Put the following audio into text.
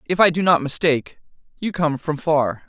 If I do not mistake, you come from far.